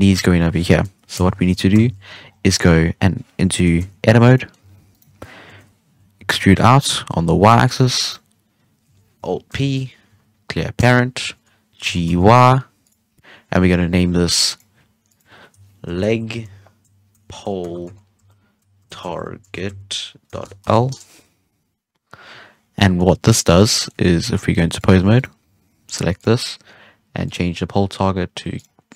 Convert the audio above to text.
needs going over here. So what we need to do is go and into edit mode, extrude out on the y-axis, Alt P, clear parent, GY, and we're going to name this leg pole target.l. And what this does is, if we go into pose mode, select this and change the pole target to